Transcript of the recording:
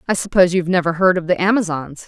I suppose you've never heard of the Amazons.